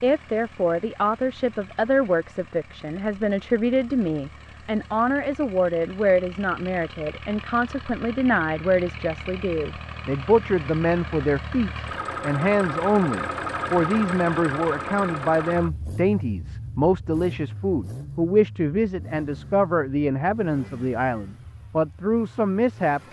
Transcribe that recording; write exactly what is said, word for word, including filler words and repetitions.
If, therefore, the authorship of other works of fiction has been attributed to me, an honor is awarded where it is not merited, and consequently denied where it is justly due. They butchered the men for their feet and hands only, for these members were accounted by them dainties, most delicious food, who wished to visit and discover the inhabitants of the island. But through some mishap